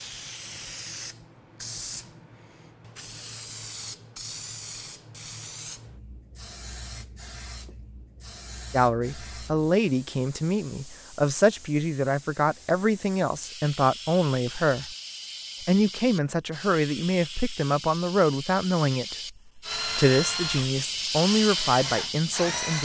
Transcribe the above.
Gallery. A lady came to meet me, of such beauty that I forgot everything else and thought only of her. And you came in such a hurry that you may have picked him up on the road without knowing it. To this the genius only replied by insults and